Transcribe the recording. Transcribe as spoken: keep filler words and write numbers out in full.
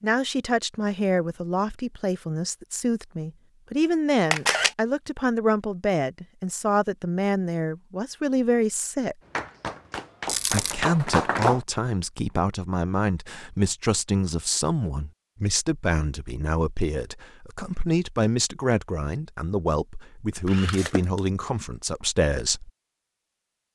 Now she touched my hair with a lofty playfulness that soothed me. But even then, I looked upon the rumpled bed and saw that the man there was really very sick. I can't at all times keep out of my mind mistrustings of someone. Mister Bounderby now appeared, accompanied by Mister Gradgrind and the whelp, with whom he had been holding conference upstairs.